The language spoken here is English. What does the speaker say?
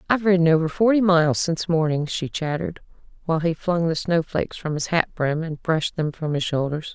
"I've ridden over 40 miles since morning," she chattered, while he flung the snowflakes from his hat brim and brushed them from his shoulders.